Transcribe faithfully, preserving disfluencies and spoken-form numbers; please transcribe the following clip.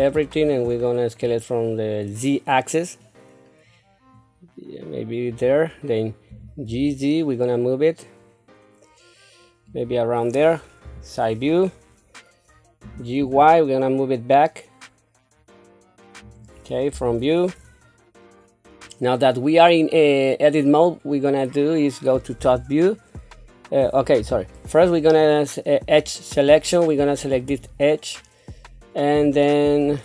everything, and we're gonna scale it from the z-axis. Yeah, maybe there. Then G Z, we're gonna move it maybe around there. Side view. G Y, we're gonna move it back. Okay, from view. Now that we are in uh, edit mode, we're gonna do is go to top view. Uh, okay, sorry. First, we're gonna uh, edge selection. We're gonna select this edge, and then